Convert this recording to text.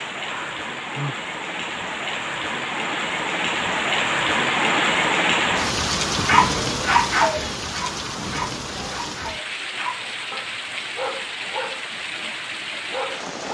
(no speech)